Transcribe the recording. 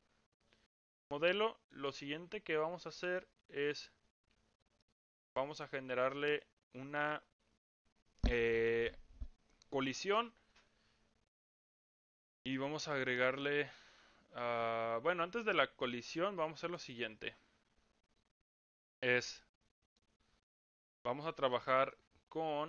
Modelo, lo siguiente que vamos a hacer es, vamos a generarle una colisión y vamos a agregarle, bueno, antes de la colisión vamos a hacer lo siguiente, vamos a trabajar con